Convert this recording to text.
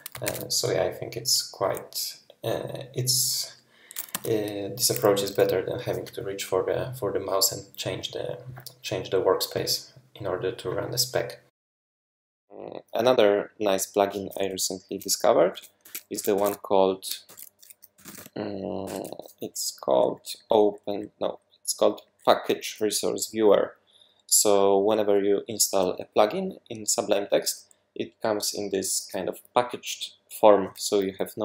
So yeah, I think it's quite this approach is better than having to reach for the mouse and change the workspace in order to run the spec. Another nice plugin I recently discovered is the one called it's called Package Resource Viewer. So whenever you install a plugin in Sublime Text, it comes in this kind of packaged form, so you have no